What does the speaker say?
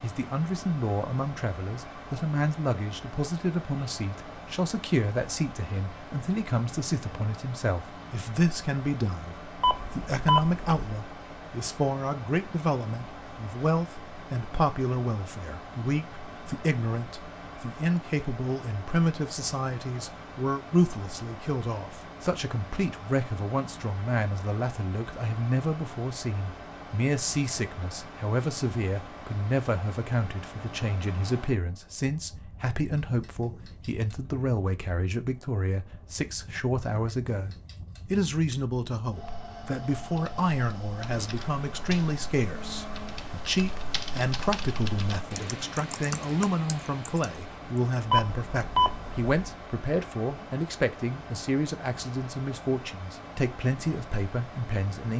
is the unwritten law among travellers that a man's luggage deposited upon a seat shall secure that seat to him until he comes to sit upon it himself. If this can be done, the economic outlook is for a great development of wealth and popular welfare. The weak, the ignorant, the incapable in primitive societies were ruthlessly killed off. Such a complete wreck of a once strong man as the latter looked I have never before seen. Mere seasickness, however severe, could never have accounted for the change in his appearance since, happy and hopeful, he entered the railway carriage at Victoria 6 short hours ago. It is reasonable to hope that before iron ore has become extremely scarce, a cheap and practicable method of extracting aluminum from clay will have been perfected. He went, prepared for and expecting a series of accidents and misfortunes. Take plenty of paper and pens and ink.